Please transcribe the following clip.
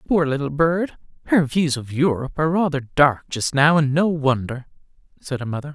Poor little bird. Her views of Europe are rather dark just now, and no wonder," said her mother.